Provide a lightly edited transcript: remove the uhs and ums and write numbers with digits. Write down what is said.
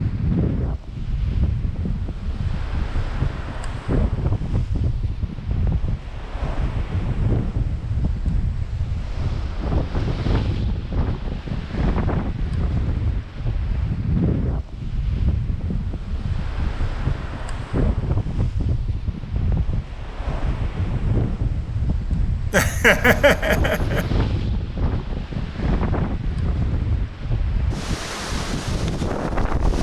(no speech)